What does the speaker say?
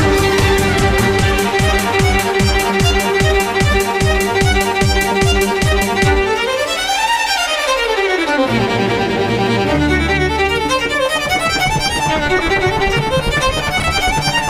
(no speech)